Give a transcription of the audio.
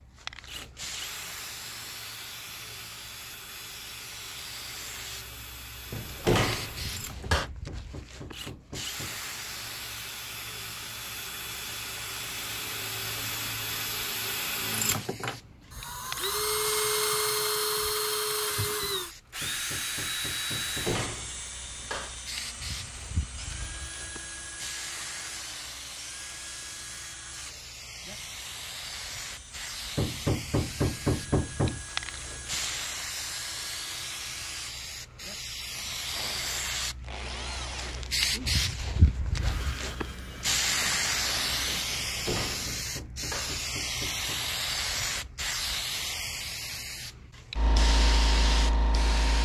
(no speech)